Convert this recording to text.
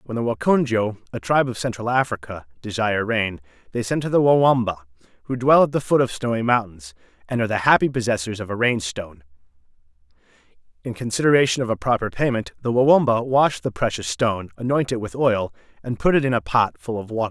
When the Wakonjo, a tribe of Central Africa, desire rain, they send to the Wawamba, who dwell at the foot of snowy mountains, and are the happy possessors of a rainstone. In consideration of a proper payment, the Wawamba wash the precious stone, anoint it with oil, and put it in a pot full of water.